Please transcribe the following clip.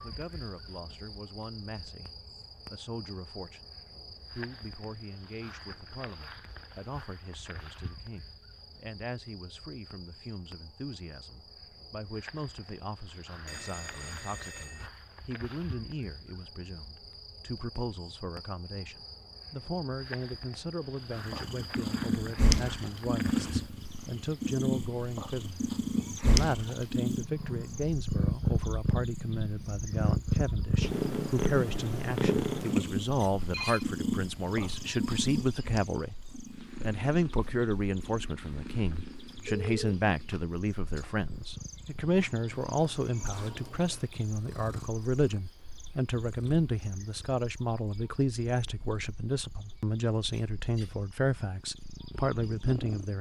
The governor of Gloucester was one Massey, a soldier of fortune, who, before he engaged with the Parliament, had offered his service to the king. And as he was free from the fumes of enthusiasm, by which most of the officers on that side were intoxicated, he would lend an ear, it was presumed, to proposals for accommodation. The former gained a considerable advantage at Wakefield over a detachment of Royalists, and took General Goring thither. The latter obtained a victory at Gainsborough over a party commanded by the gallant Cavendish, who perished in the action. It was resolved that Hertford and Prince Maurice should proceed with the cavalry, and having procured a reinforcement from the king, should hasten back to the relief of their friends. The commissioners were also empowered to press the king on the article of religion, and to recommend to him the Scottish model of ecclesiastic worship and discipline. The jealousy entertained of Lord Fairfax, partly repenting of their